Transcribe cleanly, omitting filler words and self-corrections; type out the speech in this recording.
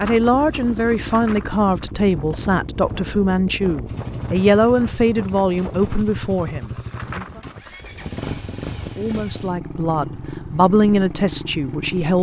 At a large and very finely carved table sat Dr. Fu Manchu. A yellow and faded volume opened before him, almost like blood, bubbling in a test tube which he held